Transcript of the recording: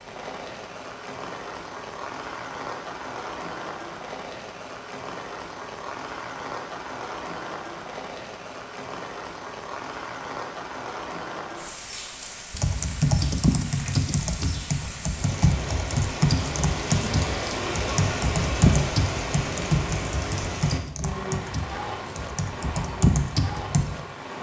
(no speech)